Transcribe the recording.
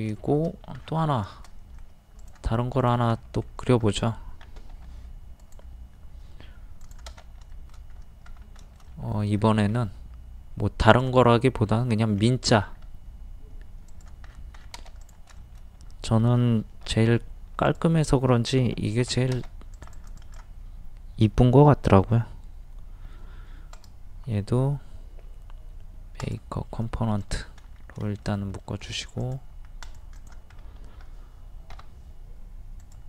그리고 또 하나 다른 걸 하나 또 그려보자. 이번에는 뭐 다른 거라기보다는 그냥 민자. 저는 제일 깔끔해서 그런지 이게 제일 이쁜 거 같더라고요. 얘도 메이커 컴포넌트로 일단은 묶어주시고,